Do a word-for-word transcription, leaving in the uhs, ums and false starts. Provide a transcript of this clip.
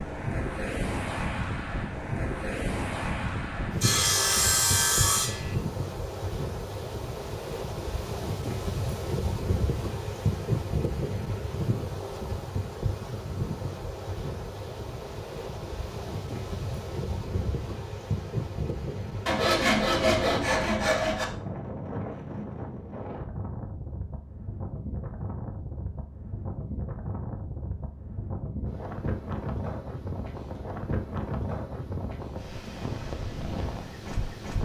(no speech)